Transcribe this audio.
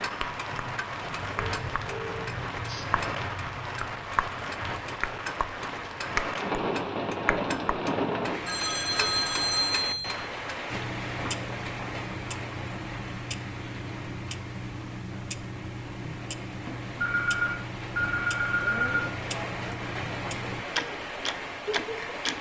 (no speech)